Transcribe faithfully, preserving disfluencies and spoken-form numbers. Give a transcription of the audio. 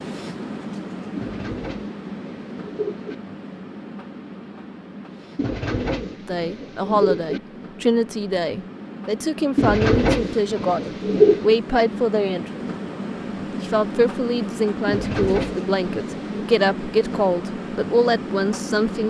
Day, a holiday, Trinity Day. They took him finally to a pleasure garden, where he paid for their entry. He felt fearfully disinclined to pull off the blanket, get up, get cold, but all at once something